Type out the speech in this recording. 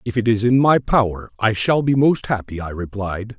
"If it is in my power, I shall be most happy," I replied.